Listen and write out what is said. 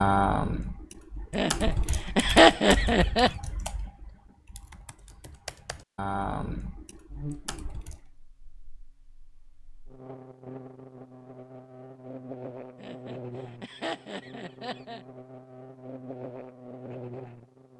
(no speech)